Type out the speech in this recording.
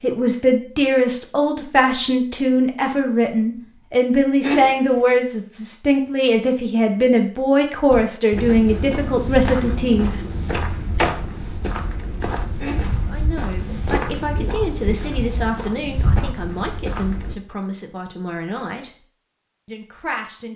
It was the dearest old-fashioned tune ever written, and Billy sang the words as distinctly as if he had been a boy chorister doing a difficult recitative. Yes, I know, but if I could get into the city this afternoon, I think I might get them to promise it by tomorrow night. And crashed and